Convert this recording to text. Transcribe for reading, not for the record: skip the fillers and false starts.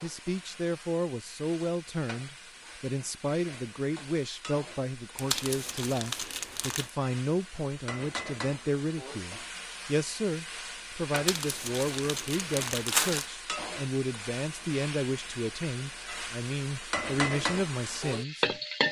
His speech, therefore, was so well turned that in spite of the great wish felt by the courtiers to laugh, they could find no point on which to vent their ridicule. Yes, sir, provided this war were approved of by the Church, and would advance the end I wish to attain, I mean, the remission of my sins,